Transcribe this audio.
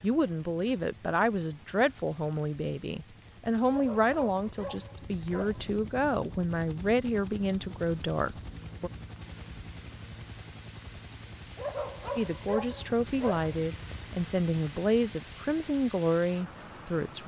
You wouldn't believe it, but I was a dreadful homely baby, and homely right along till just a year or two ago, when my red hair began to grow dark. The gorgeous trophy lighted and sending a blaze of crimson glory through its